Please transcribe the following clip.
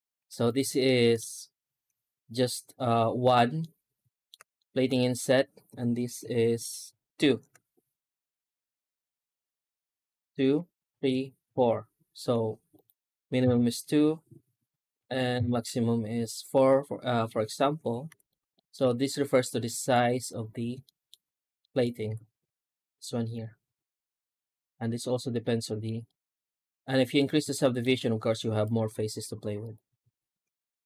So this is just 1 plating inset, and this is 2, 2, 3, 4. So minimum is 2 and maximum is 4 for example. So this refers to the size of the plating, this one here. And this also depends on the, and if you increase the subdivision, of course you have more faces to play with.